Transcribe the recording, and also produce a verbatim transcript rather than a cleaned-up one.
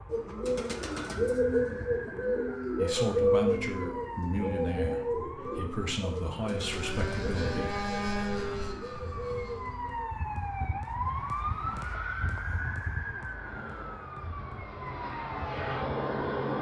A sort of amateur millionaire, a person of the highest respectability.